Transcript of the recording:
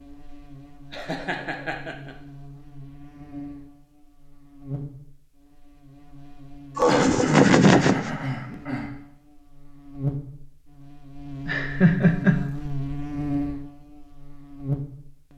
(no speech)